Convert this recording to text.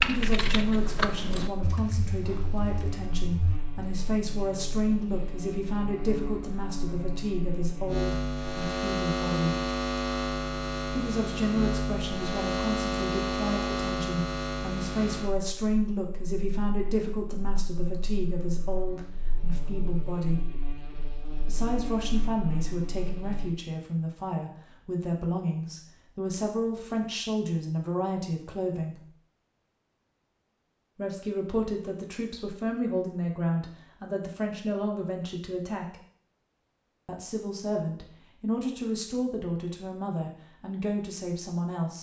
Kutúzov's general expression was one of concentrated quiet attention, and his face wore a strained look as if he found it difficult to master the fatigue of his old and feeble body. Kutúzov's general expression was one of concentrated quiet attention, and his face wore a strained look as if he found it difficult to master the fatigue of his old and feeble body. Besides Russian families who had taken refuge here from the fire with their belongings, there were several French soldiers in a variety of clothing. Raévski reported that the troops were firmly holding their ground and that the French no longer ventured to attack. That civil servant, in order to restore the daughter to her mother and go to save someone else,